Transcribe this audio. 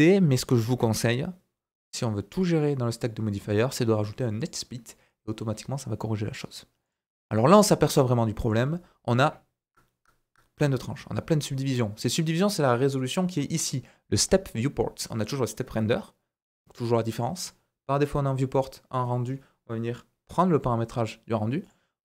Mais ce que je vous conseille, si on veut tout gérer dans le stack de modifier, c'est de rajouter un net split. Et automatiquement, ça va corriger la chose. Alors là, on s'aperçoit vraiment du problème. On a plein de tranches, on a plein de subdivisions. Ces subdivisions, c'est la résolution qui est ici. Le step viewport. On a toujours le step render. Toujours la différence. Par défaut, on a un viewport, un rendu. On va venir prendre le paramétrage du rendu.